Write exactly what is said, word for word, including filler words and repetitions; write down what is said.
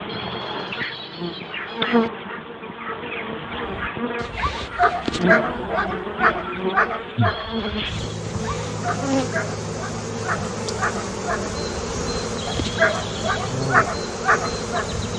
(no speech)